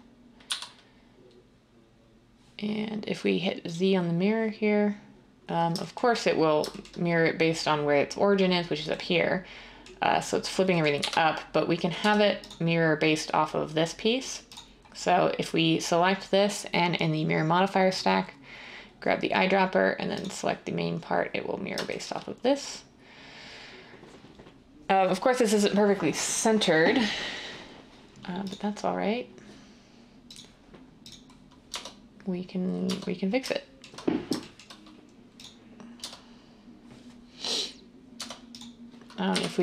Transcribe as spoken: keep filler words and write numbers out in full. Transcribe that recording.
And if we hit Z on the mirror here, um, of course it will mirror it based on where its origin is, which is up here. Uh, so it's flipping everything up, but we can have it mirror based off of this piece. So if we select this and in the mirror modifier stack, grab the eyedropper and then select the main part, it will mirror based off of this. Uh, of course, this isn't perfectly centered, uh, but that's all right. We can we can fix it. Um, if we